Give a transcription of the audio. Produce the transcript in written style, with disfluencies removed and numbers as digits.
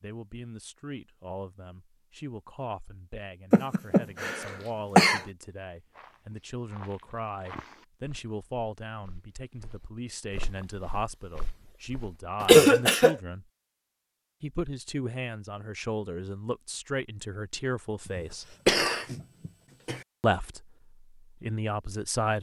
They will be in the street, all of them. She will cough and beg and knock her head against some wall as she did today, and the children will cry. Then she will fall down, be taken to the police station and to the hospital. She will die, and the children. He put his 2 hands on her shoulders and looked straight into her tearful face. Left, in the opposite side